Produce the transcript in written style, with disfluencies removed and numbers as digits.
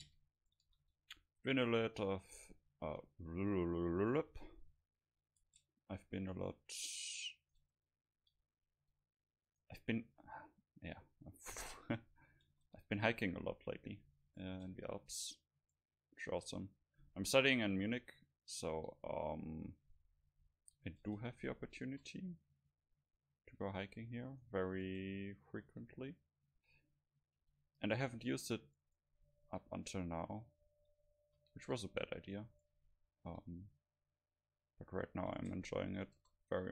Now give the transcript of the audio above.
Vinolate of I've been hiking a lot lately in the Alps, which is awesome. I'm studying in Munich, so I do have the opportunity to go hiking here very frequently, and I haven't used it up until now, which was a bad idea. But right now I'm enjoying it very